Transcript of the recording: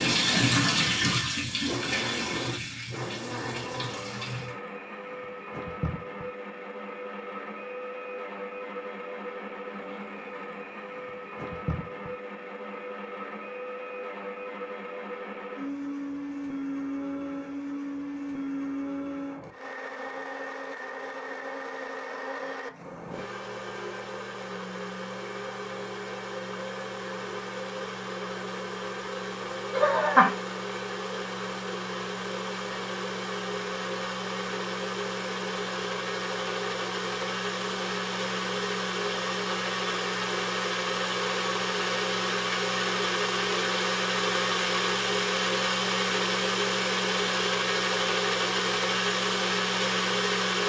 (no speech)